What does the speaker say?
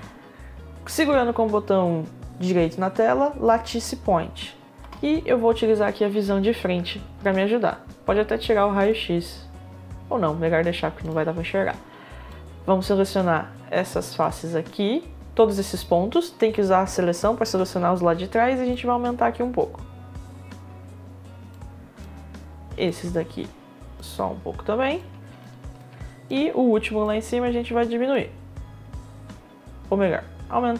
Segurando com o botão direito na tela, Lattice Point. E eu vou utilizar aqui a visão de frente para me ajudar. Pode até tirar o raio-x, ou não, melhor deixar porque não vai dar para enxergar. Vamos selecionar essas faces aqui, todos esses pontos. Tem que usar a seleção para selecionar os lá de trás e a gente vai aumentar aqui um pouco. Esses daqui só um pouco também. E o último lá em cima a gente vai diminuir. Ou melhor, aumentar.